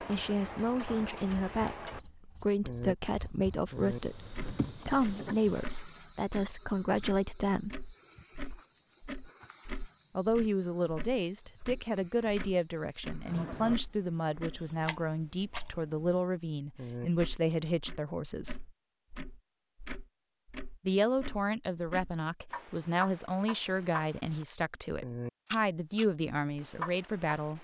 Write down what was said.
and she has no hinge in her back," grinned the cat made of worsted. "Come, neighbors, let us congratulate them." Although he was a little dazed, Dick had a good idea of direction, and he plunged through the mud, which was now growing deep toward the little ravine in which they had hitched their horses. The yellow torrent of the Rappahannock was now his only sure guide, and he stuck to it. Hide the view of the armies, arrayed for battle,